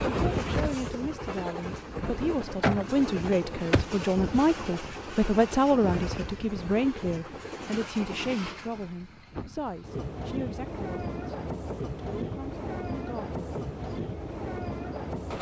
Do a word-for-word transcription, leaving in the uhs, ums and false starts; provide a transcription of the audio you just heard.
Before sharing it with Mister Darling, I thought he was talking of winter greatcoats for John and Michael, with a wet towel around his head to keep his brain clear, and it seemed a shame to trouble him. Besides, she knew exactly what he would say. It all comes out in the dark, you know.